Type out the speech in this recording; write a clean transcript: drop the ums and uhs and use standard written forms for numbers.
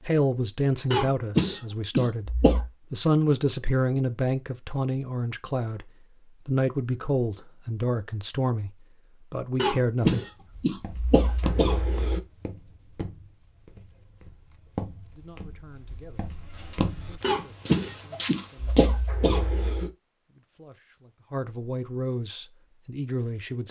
Hail was dancing about us as we started. The sun was disappearing in a bank of tawny orange cloud. The night would be cold and dark and stormy, but we cared nothing. Did not return together. It would flush like the heart of a white rose, and eagerly she would